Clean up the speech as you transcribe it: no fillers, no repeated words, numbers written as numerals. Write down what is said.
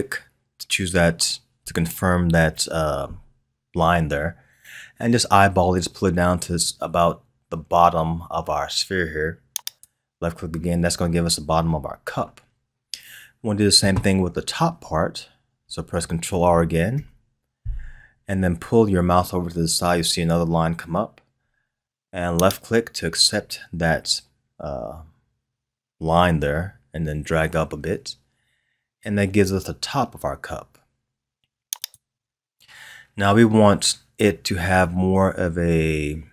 to choose that, to confirm that line there, and just eyeball it, just pull it down to about the bottom of our sphere here. Left click again, that's going to give us the bottom of our cup. We'll do the same thing with the top part. So press Ctrl R again, and then pull your mouse over to the side. You'll see another line come up, and left click to accept that line there, and then drag up a bit, and that gives us the top of our cup. Now we want it to have more of a